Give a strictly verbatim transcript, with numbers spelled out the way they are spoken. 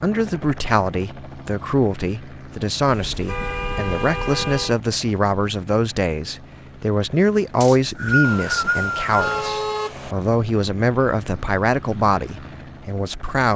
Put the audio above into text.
Under the brutality, the cruelty, the dishonesty, and the recklessness of the sea robbers of those days, there was nearly always meanness and cowardice. Although he was a member of the piratical body, and was proud